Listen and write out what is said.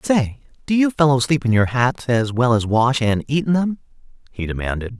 "Say, do you fellows sleep in your hats as well as wash and eat in them?" he demanded.